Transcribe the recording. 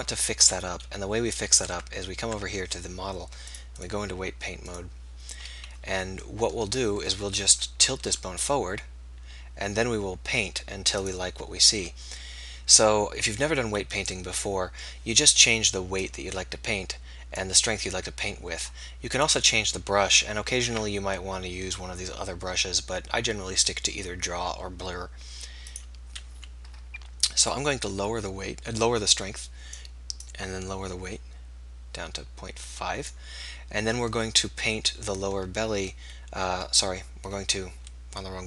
to fix that up, and the way we fix that up is we come over here to the model and we go into weight paint mode, and what we'll do is we'll just tilt this bone forward and then we will paint until we like what we see. So if you've never done weight painting before, you just change the weight that you'd like to paint and the strength you'd like to paint with. You can also change the brush, and occasionally you might want to use one of these other brushes, but I generally stick to either draw or blur. So I'm going to lower the strength and then lower the weight down to 0.5, and then we're going to paint the lower belly, we're going to, on the wrong